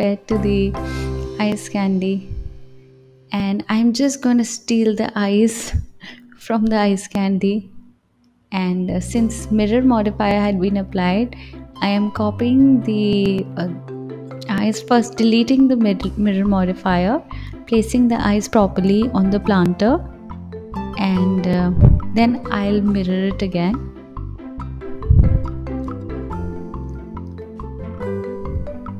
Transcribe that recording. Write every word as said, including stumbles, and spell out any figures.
compared to the ice candy. And I'm just gonna steal the ice from the ice candy. And uh, since mirror modifier had been applied, I am copying the uh, ice first, deleting the mirror modifier, placing the ice properly on the planter, and uh, then I'll mirror it again.